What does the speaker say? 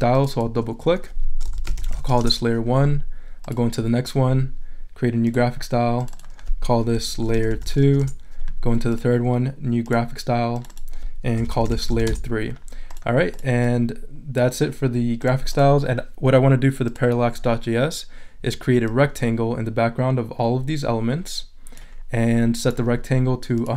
dial, so I'll double click. I'll call this layer 1. I'll go into the next one, create a new graphic style, call this layer 2, go into the third one, new graphic style, and call this layer 3. All right, and that's it for the graphic styles. And what I want to do for the parallax.js is create a rectangle in the background of all of these elements and set the rectangle to